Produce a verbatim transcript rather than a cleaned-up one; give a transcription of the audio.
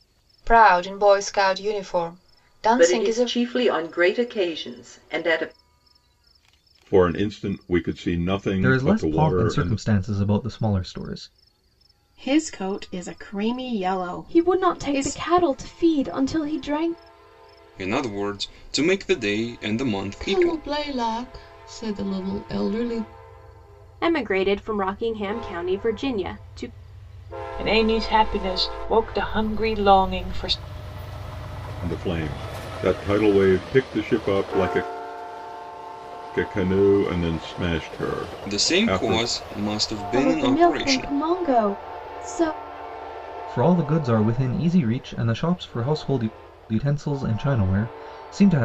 proud in Boy Scout uniform. Dancing but it is, is a... chiefly on great occasions and at a... For an instant we could see nothing. There is but less the pomp and circumstances and... about the smaller stores. His coat is a creamy yellow. He would not take His... the cattle to feed until he drank. In other words, to make the day and the month equal. Blaylock, said the little elderly. Emigrated from Rockingham County, Virginia, to... And Amy's happiness woke the hungry longing for... And the flames. That tidal wave picked the ship up like a, a canoe and then smashed her. The same After... cause must have been in operation. Milk so... For all the goods are within easy reach, and the shops for household utensils and chinaware seem to have